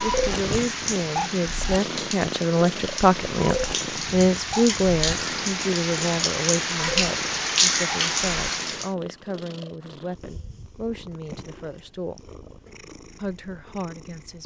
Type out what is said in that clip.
With the relieved hand he had snapped the catch of an electric pocket lamp, and in its blue glare he drew the revolver away from my head, and stepping aside, always covering me with his weapon, motioned me to the farther stool, hugged her hard against his